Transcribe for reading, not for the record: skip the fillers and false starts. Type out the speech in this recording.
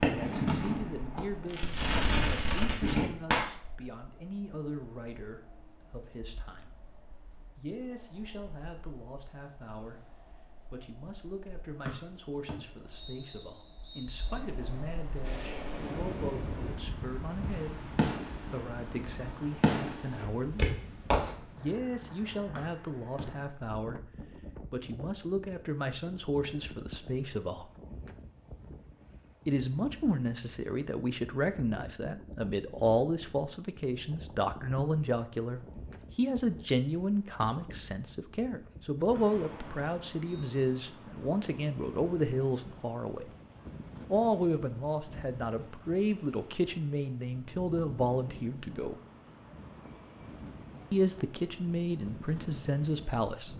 succeeded in near business, interesting us beyond any other writer of his time. Yes, you shall have the lost half-hour, but you must look after my son's horses for the space of all. In spite of his mad dash, Lobo, spurred on ahead, arrived exactly half an hour late. Yes, you shall have the lost half-hour, but you must look after my son's horses for the space of all. It is much more necessary that we should recognize that, amid all his falsifications, doctrinal and jocular, he has a genuine comic sense of character. So Bobo left the proud city of Ziz and once again rode over the hills and far away. All would have been lost had not a brave little kitchen maid named Tilda volunteered to go. He is the kitchen maid in Princess Zenza's palace,